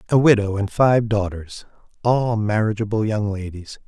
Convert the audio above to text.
a widow and 5 daughters, all marriageable young ladies.